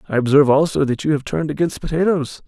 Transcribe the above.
I observe also that you have turned against potatoes.